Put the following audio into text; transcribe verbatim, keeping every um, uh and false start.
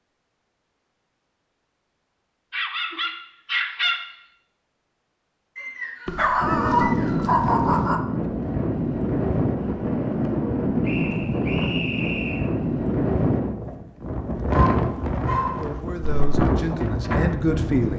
Or were those of gentleness and good feeling?